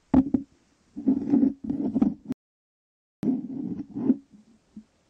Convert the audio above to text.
(no speech)